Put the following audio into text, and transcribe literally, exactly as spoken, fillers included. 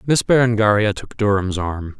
Miss Berengaria took Durham's arm.